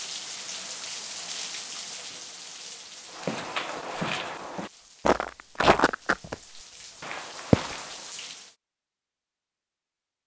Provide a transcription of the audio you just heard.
(no speech)